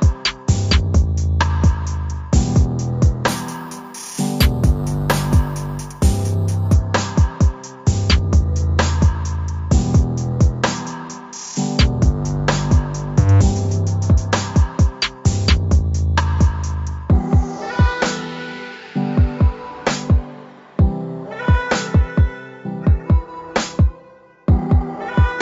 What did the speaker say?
(no speech)